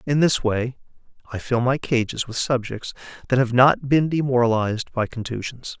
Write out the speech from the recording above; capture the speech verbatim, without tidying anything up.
In this way, I fill my cages with subjects that have not been demoralized by contusions.